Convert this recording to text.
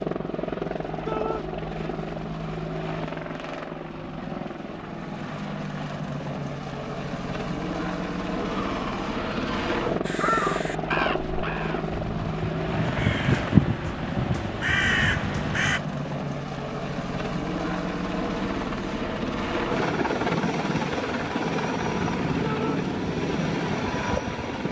(no speech)